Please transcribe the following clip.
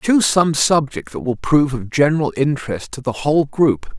Choose some subject that will prove of general interest to the whole group.